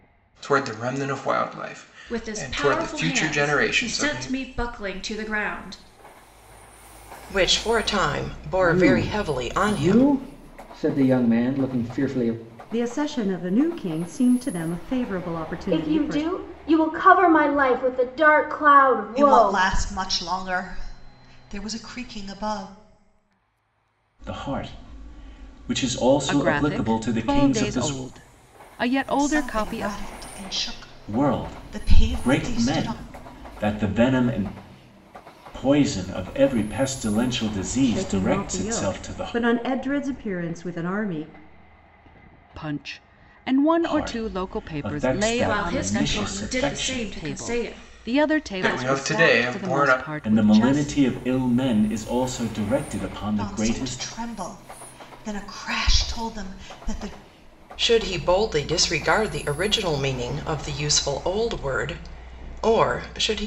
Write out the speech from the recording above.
toward the remnant of wildlife, with his and toward the future hands, generations he sent me buckling to the ground, which for a time bore very heavily on him. You? Said the young man, looking fearfully. The accession of the new king seemed to them a favorable opportunity. If you do, you will cover my life with a dark cloud of woe. It won't last much longer. There was a creaking above. The heart, which is also applicable to the kings of this world. A yet older copy of world. Great men, that the venom and poison of every pestilential disease directs itself to the heart. But on Edred's appearance with an army, Punch, and one or two local papers lay while his people did the same to Kaseya. The other tables were today for the most part, and the malignity of ill men is also directed upon the greatest. Tremble. Then a crash told them that the. Should he boldly disregard the original meaning of the useful old word, or should he